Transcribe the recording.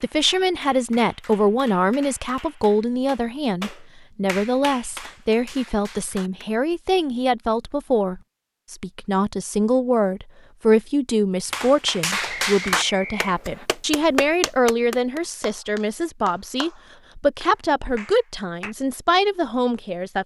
The fisherman had his net over one arm and his cap of gold in the other hand. Nevertheless, there he felt the same hairy thing he had felt before. Speak not a single word, for if you do, misfortune will be sure to happen. She had married earlier than her sister, Mrs. Bobbsey, but kept up her good times in spite of the home cares that